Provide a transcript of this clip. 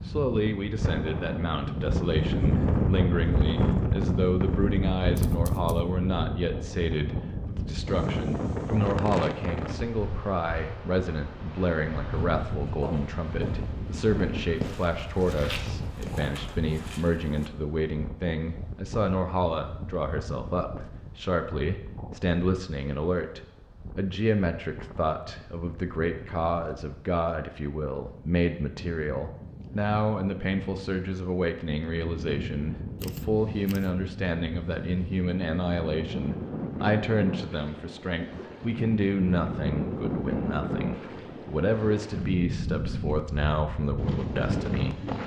Slowly we descended that mount of desolation, lingeringly, as though the brooding eyes of Norhala were not yet sated with destruction. From Norhala came a single cry, resonant and blaring like a wrathful golden trumpet. The serpent shape flashed toward us. It vanished beneath, merging into the waiting thing. I saw Norhala draw herself up, sharply, stand listening and alert. A geometric thought of the great cause of God, if you will, made material. Now, in the painful surges of awakening realization, the full human understanding of that inhuman annihilation, I turned to them for strength. We can do nothing, Goodwin, nothing. Whatever is to be steps forth now from the womb of destiny.